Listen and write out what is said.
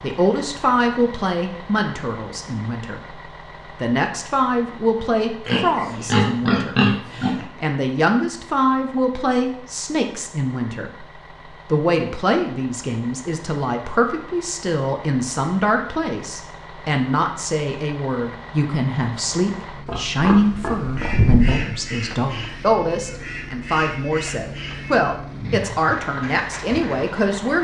The oldest 5 will play mud turtles in winter. The next 5 will play frogs in winter. And the youngest 5 will play snakes in winter. The way to play these games is to lie perfectly still in some dark place and not say a word. You can have sleek, shining fur when theirs is dull. Oldest, and 5 more said, well, it's our turn next anyway, 'cause we're